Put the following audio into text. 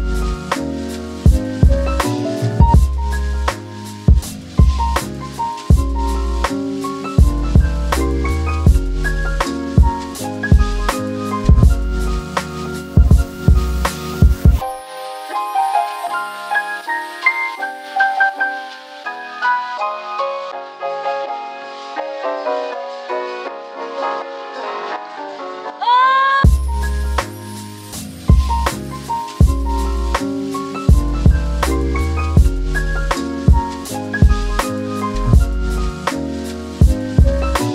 (no speech)